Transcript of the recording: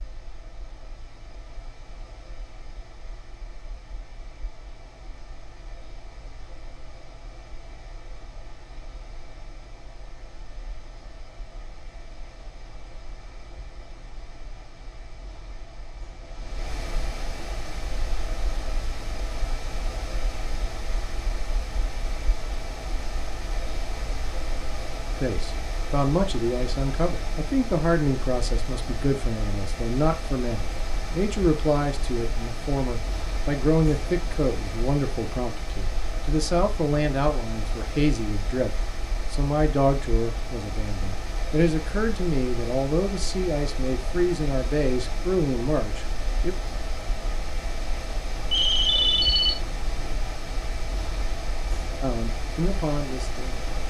Base. Found much of the ice uncovered. I think the hardening process must be good for animals, though not for man. Nature replies to it in the former by growing a thick coat with wonderful promptitude. To the south, the land outlines were hazy with drift, so my dog tour was abandoned. It has occurred to me that although the sea ice may freeze in our bays early in March, in the pond this day.